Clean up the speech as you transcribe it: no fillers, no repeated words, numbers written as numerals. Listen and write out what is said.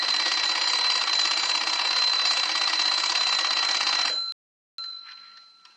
(no speech)